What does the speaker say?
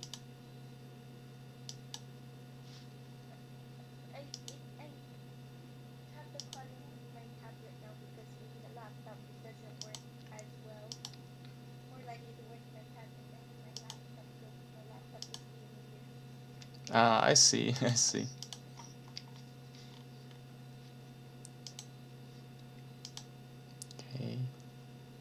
I have to call my tablet now because the laptop doesn't work as well. More likely to work my tablet than my laptop because my laptop is leaving here. Ah, I see, I see.